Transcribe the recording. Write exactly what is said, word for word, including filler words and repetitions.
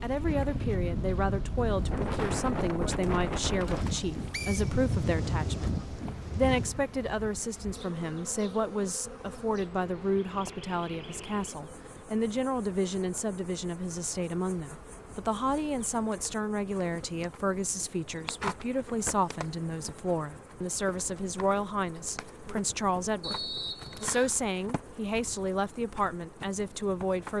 At every other period, they rather toiled to procure something which they might share with the chief, as a proof of their attachment, then expected other assistance from him, save what was afforded by the rude hospitality of his castle, and the general division and subdivision of his estate among them. But the haughty and somewhat stern regularity of Fergus's features was beautifully softened in those of Flora, in the service of His Royal Highness, Prince Charles Edward. So saying, he hastily left the apartment as if to avoid further